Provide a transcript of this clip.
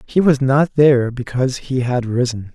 He was not there because he had risen.